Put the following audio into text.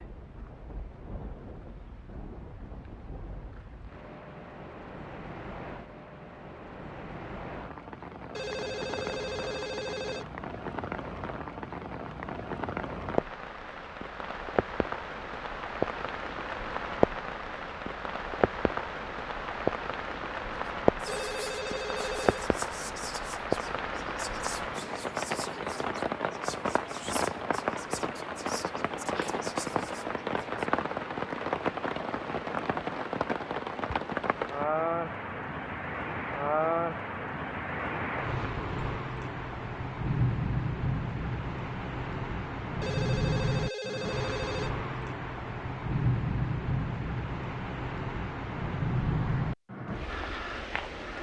(no speech)